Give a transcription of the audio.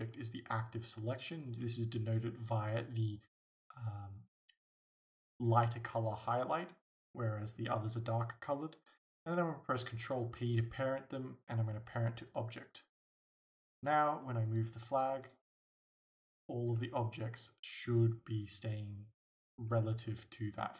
is the active selection. This is denoted via the lighter color highlight, whereas the others are darker colored. And then I'm going to press Ctrl P to parent them, and I'm going to parent to object. Now, when I move the flag, all of the objects should be staying relative to that